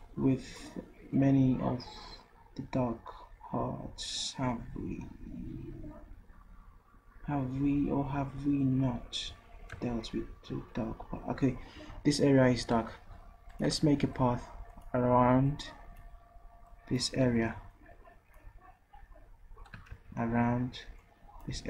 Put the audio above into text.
With many of the dark hearts have we or have we not dealt with the dark part? Okay, this area is dark. Let's make a path around this area.